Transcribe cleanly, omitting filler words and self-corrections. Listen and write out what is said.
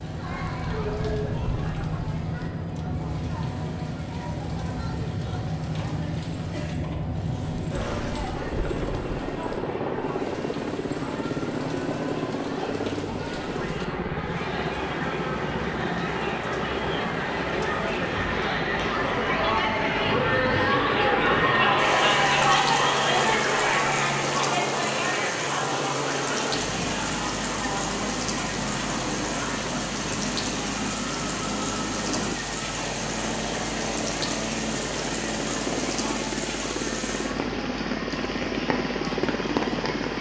(no speech)